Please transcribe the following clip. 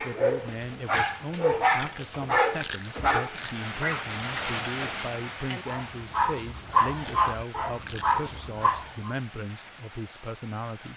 The old man, it was only after some seconds that the impression produced by Prince Andrew's face linked itself up with Kutúzov's remembrance of his personality.